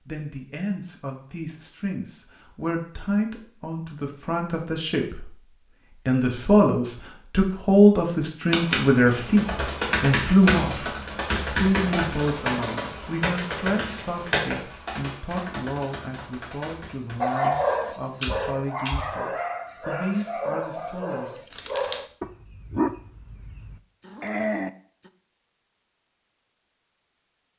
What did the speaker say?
Then the ends of these strings were tied on to the front of the ship, and the swallows took hold of the strings with their feet and flew off, pulling the boat along. We heard treads softly and talked low as we followed the line of the Jolly Greenford. For these are the swallows.